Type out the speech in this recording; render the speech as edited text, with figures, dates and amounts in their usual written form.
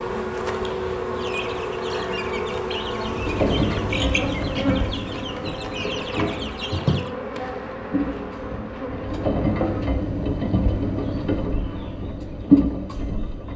(no speech)